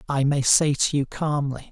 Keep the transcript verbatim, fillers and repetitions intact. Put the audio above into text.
I may say to you calmly,